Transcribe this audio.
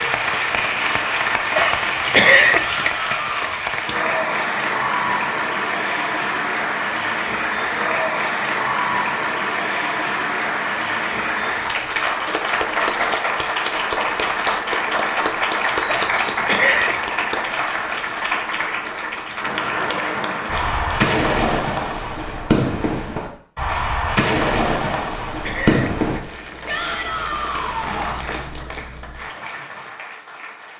(no speech)